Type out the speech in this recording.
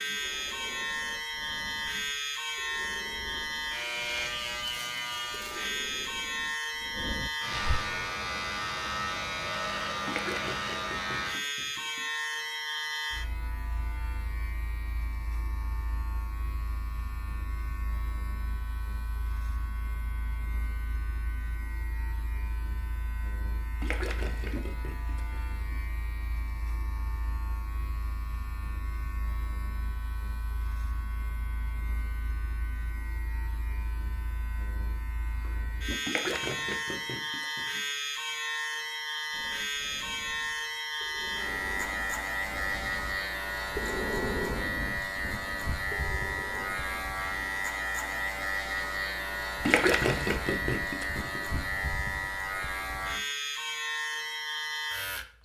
(no speech)